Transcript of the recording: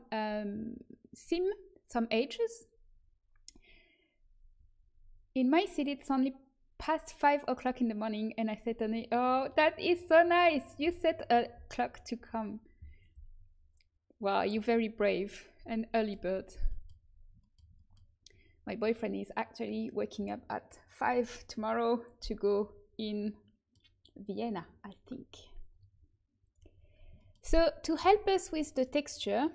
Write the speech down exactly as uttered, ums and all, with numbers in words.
um, sim some ages. In my city, it's only past five o'clock in the morning, and I said to me, "Oh, that is so nice. You set a clock to come. Wow, you're very brave, an early bird." My boyfriend is actually waking up at five tomorrow to go in Vienna, I think. So to help us with the texture,